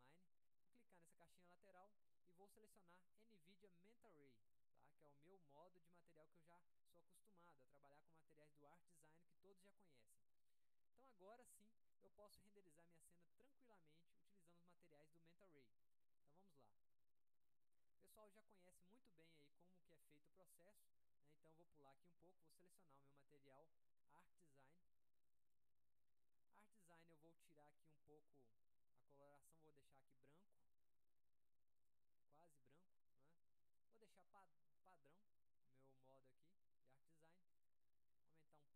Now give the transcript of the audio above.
Vou clicar nessa caixinha lateral e vou selecionar NVIDIA Mental-Ray, tá? Que é o meu modo de material que eu já sou acostumado a trabalhar com materiais do Art Design que todos já conhecem. Então agora sim eu posso renderizar minha cena tranquilamente utilizando os materiais do Mental-Ray. Então vamos lá. O pessoal já conhece muito bem aí como que é feito o processo, né? Então eu vou pular aqui um pouco, vou selecionar o meu material Art Design. Art Design eu vou tirar aqui um pouco a coloração, vou deixar aqui branco, quase branco, né? Vou deixar padrão o meu modo aqui de Art Design, aumentar um